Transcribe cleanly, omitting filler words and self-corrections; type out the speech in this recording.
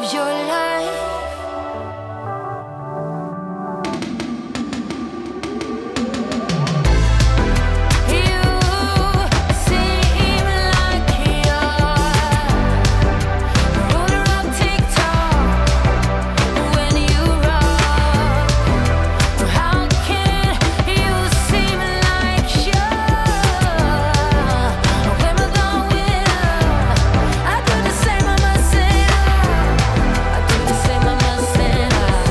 your life.